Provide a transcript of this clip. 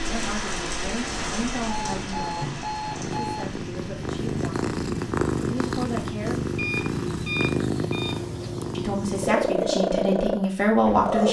She told Mrs. Saxby that she intended taking a farewell walk to the